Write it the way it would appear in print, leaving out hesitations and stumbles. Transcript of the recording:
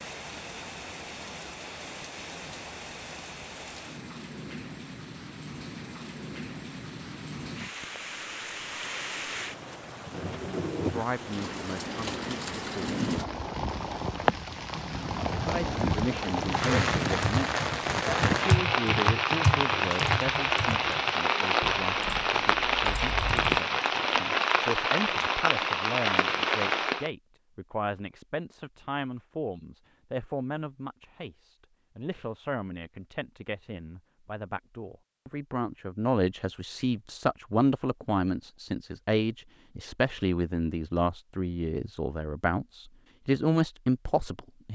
Describe me the most concrete decision. Aside from the mission component of this network, the recorder will also observe several key sections of the Atlantic which cause natural selection. For to enter the palace of learning at the great gate requires an expense of time and forms, therefore men of much haste and little ceremony are content to get in by the back door. Every branch of knowledge has received such wonderful acquirements since its age, especially within these last 3 years or thereabouts, it is almost impossible